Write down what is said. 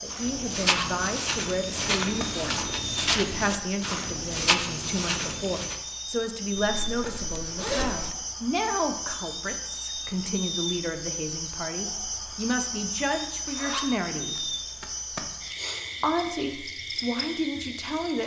He had been advised to wear the school uniform. He had passed the entrance examinations 2 months before, so as to be less noticeable in the crowd. Now, culprits, continued the leader of the hazing party, you must be judged for your temerity. Auntie, why didn't you tell me that